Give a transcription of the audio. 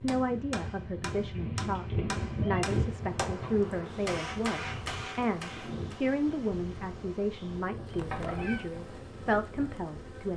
no idea of her position in the shop, neither suspected who her assailant was, and, fearing the woman's accusation might do her an injury, felt compelled to